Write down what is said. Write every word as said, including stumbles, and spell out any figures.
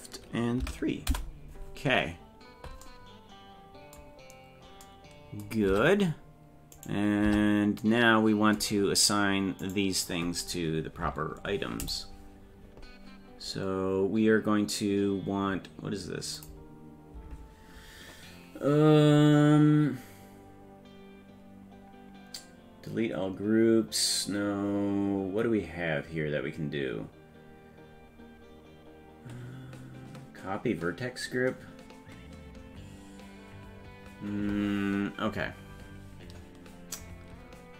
And three. Okay. Good. And now we want to assign these things to the proper items. So we are going to want, what is this? Um, delete all groups. No. What do we have here that we can do? Uh, copy vertex group. Mm, okay.